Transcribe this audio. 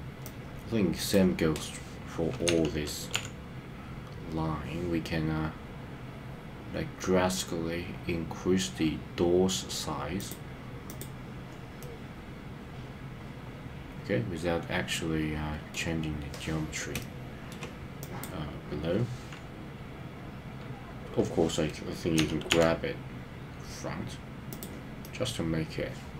I think same goes for all this line. We can like drastically increase the doors size. Okay, without actually changing the geometry below. Of course, I think you can grab it front just to make it